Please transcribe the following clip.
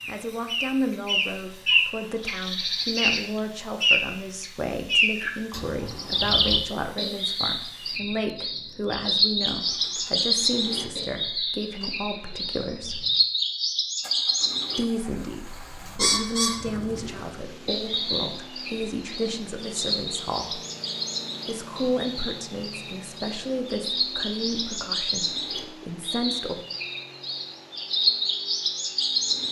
As he walked down the mill road toward the town, he met Lord Chelford on his way to make inquiry about Rachel at Raymond's farm, and Lake, who, as we know, had just seen his sister, gave him all particulars. These, indeed, were even in Stanley's childhood old-world, hazy traditions of the servants' hall. His cool impertinence, and especially this cunning precaution, incensed